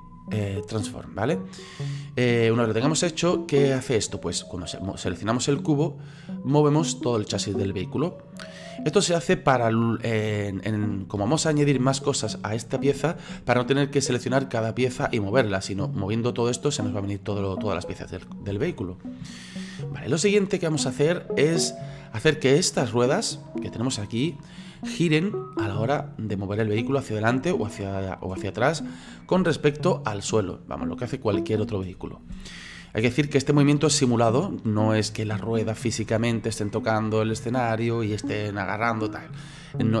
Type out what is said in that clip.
transform, ¿vale? Una vez lo tengamos hecho, ¿qué hace esto? Pues cuando seleccionamos el cubo, movemos todo el chasis del vehículo. Esto se hace para, como vamos a añadir más cosas a esta pieza, para no tener que seleccionar cada pieza y moverla, sino moviendo todo esto se nos va a venir todas las piezas del vehículo. Vale, lo siguiente que vamos a hacer es hacer que estas ruedas que tenemos aquí giren a la hora de mover el vehículo hacia adelante o hacia atrás con respecto al suelo. Vamos, lo que hace cualquier otro vehículo. Hay que decir que este movimiento es simulado, no es que las ruedas físicamente estén tocando el escenario y estén agarrando tal.